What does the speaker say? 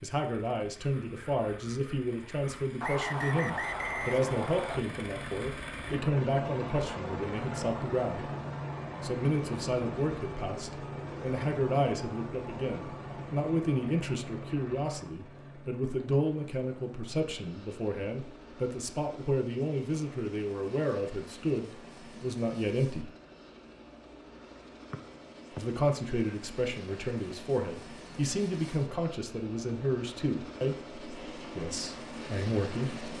His haggard eyes turned to Defarge as if he would have transferred the question to him, but as no help came from that quarter, they turned back on the questioner when they had stopped the ground. Some minutes of silent work had passed, and the haggard eyes had looked up again, not with any interest or curiosity, but with a dull mechanical perception beforehand that the spot where the only visitor they were aware of had stood was not yet empty. As the concentrated expression returned to his forehead, he seemed to become conscious that it was in hers too. Right? Yes, I am working.